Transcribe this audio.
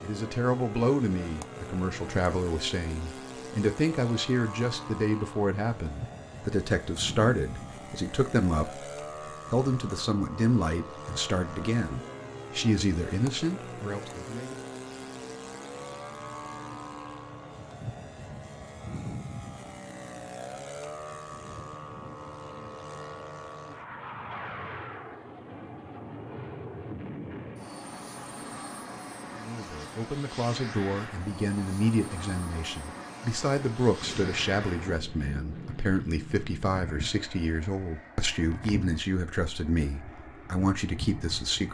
It is a terrible blow to me, the commercial traveler was saying, and to think I was here just the day before it happened. The detective started as he took them up, held them to the somewhat dim light, and started again. She is either innocent or else guilty. Opened the closet door and began an immediate examination. Beside the brook stood a shabbily dressed man, apparently 55 or 60 years old. I trust you, even as you have trusted me. I want you to keep this a secret.